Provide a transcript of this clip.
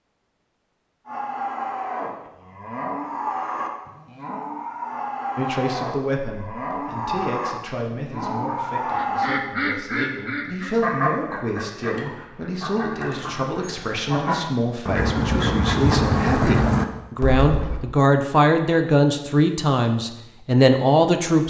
Trace of the weapon, and TX had tried methods more effective and certainly less legal. But he felt more queer still when he saw that there was a troubled expression on the small face which was usually so happy. Ground, the guard fired their guns 3 times, and then all the troops